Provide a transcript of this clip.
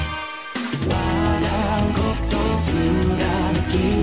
(no speech)